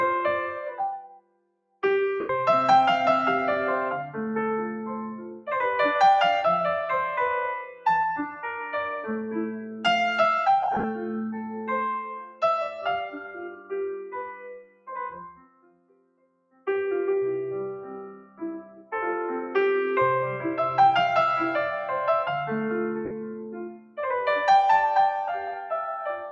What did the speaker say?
(no speech)